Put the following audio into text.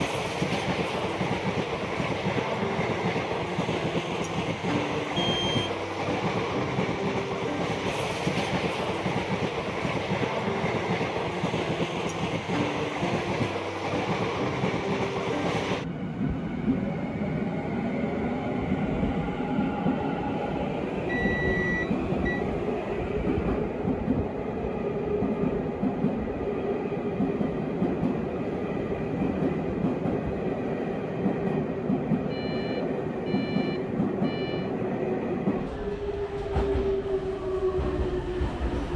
(no speech)